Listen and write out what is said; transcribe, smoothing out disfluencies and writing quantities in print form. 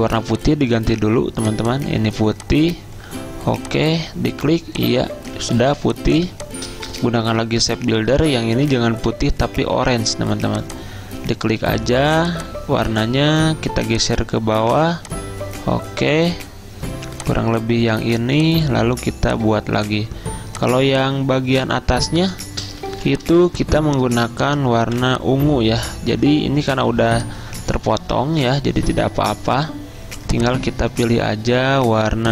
warna putih diganti dulu teman-teman, ini putih. Oke, diklik, iya sudah putih. Gunakan lagi shape builder, yang ini jangan putih tapi orange teman-teman. Diklik aja, warnanya kita geser ke bawah. Oke, kurang lebih yang ini, lalu kita buat lagi. Kalau yang bagian atasnya itu kita menggunakan warna ungu ya. Jadi ini karena udah terpotong ya, jadi tidak apa-apa, tinggal kita pilih aja warna